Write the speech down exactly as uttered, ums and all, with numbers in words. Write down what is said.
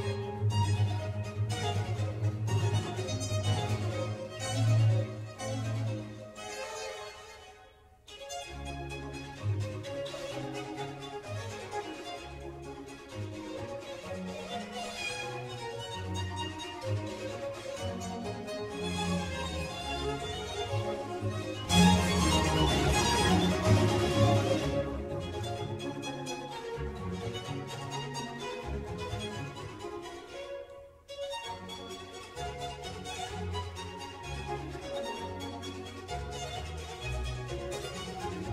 (no speech)